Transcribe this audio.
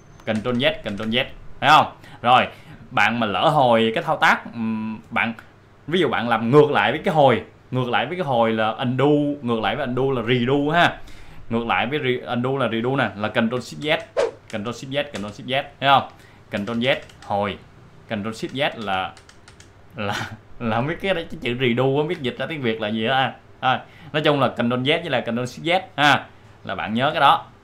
Ctrl Z, thấy không? Rồi bạn mà lỡ hồi cái thao tác, ví dụ bạn làm ngược lại với cái hồi là undo, ngược lại với undo là redo ha. Ngược lại với undo là redo nè, là Ctrl Shift Z, thấy không? Ctrl Z hồi, Ctrl Shift Z là không biết cái chữ redo không biết dịch ra tiếng Việt là gì đó. Nói chung là Ctrl Z với là Ctrl Shift Z ha, là bạn nhớ cái đó.